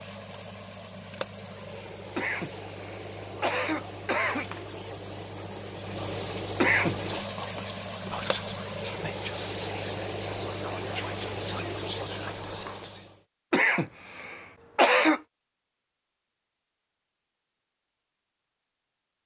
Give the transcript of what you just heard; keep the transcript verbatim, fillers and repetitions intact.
(no speech)